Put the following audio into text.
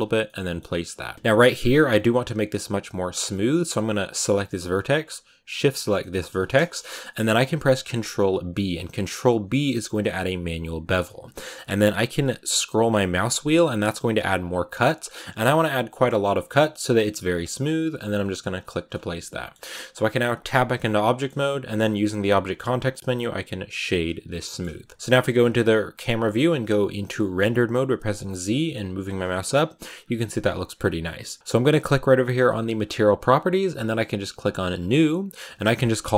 little bit and then place that. Now right here, I do want to make this much more smooth. So I'm going to select this vertex, shift select this vertex, and then I can press Control B, and Control B is going to add a manual bevel. And then I can scroll my mouse wheel, and that's going to add more cuts. And I want to add quite a lot of cuts so that it's very smooth. And then I'm just going to click to place that. So I can now tab back into object mode, and then using the object context menu, I can shade this smooth. So now if we go into the camera view and go into rendered mode by pressing Z and moving my mouse up, you can see that looks pretty nice. So I'm going to click right over here on the material properties, and then I can just click on new, and I can just call